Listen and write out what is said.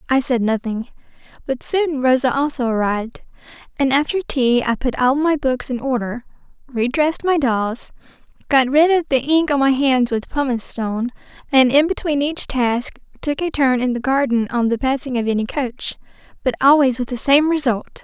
I said nothing, but soon Rosa also arrived, and after tea I put all my books in order, redressed my dolls, got rid of the ink on my hands with pumice stone, and in between each task took a turn in the garden on the passing of any coach, but always with the same result.